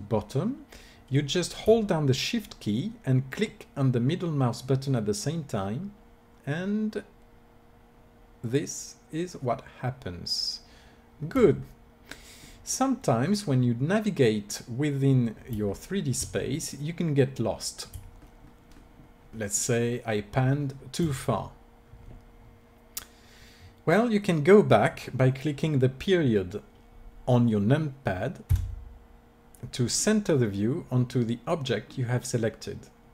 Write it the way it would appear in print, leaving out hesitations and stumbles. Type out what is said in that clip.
bottom, you just hold down the Shift key and click on the middle mouse button at the same time, and this is what happens. Good. Sometimes when you navigate within your 3D space, you can get lost. Let's say I panned too far. Well, you can go back by clicking the period on your numpad to center the view onto the object you have selected.